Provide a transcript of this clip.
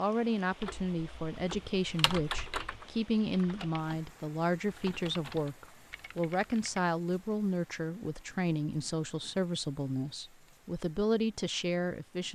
already an opportunity for an education which, keeping in mind the larger features of work, will reconcile liberal nurture with training in social serviceableness, with ability to share efficiently